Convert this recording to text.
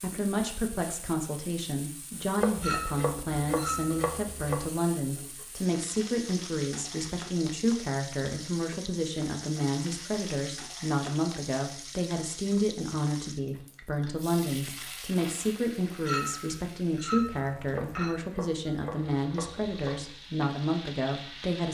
After much perplexed consultation, John hit upon the plan of sending Hepburn to London to make secret inquiries respecting the true character and commercial position of the man whose creditors, not a month ago, they had esteemed it an honor to be. Hepburn to London to make secret inquiries respecting the true character and commercial position of the man whose creditors, not a month ago, they had